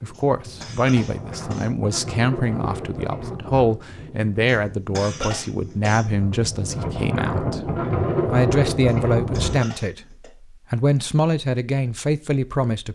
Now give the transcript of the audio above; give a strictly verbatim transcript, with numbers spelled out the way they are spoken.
Of course, Bunny by this time was scampering off to the opposite hole, and there at the door Pussy would nab him just as he came out. I addressed the envelope and stamped it, and when Smollett had again faithfully promised to